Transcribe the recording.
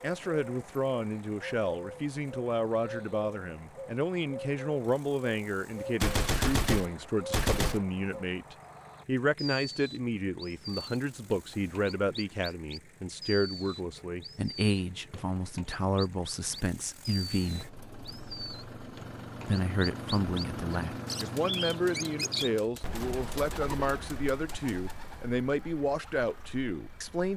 Astro had withdrawn into a shell, refusing to allow Roger to bother him, and only an occasional rumble of anger indicated his true feelings towards his troublesome unit mate. He recognized it immediately from the hundreds of books he'd read about the Academy, and stared wordlessly. An age of almost intolerable suspense intervened. Then I heard it fumbling at the latch. If one member of the unit fails, it will reflect on the marks of the other two, and they might be washed out too. Explain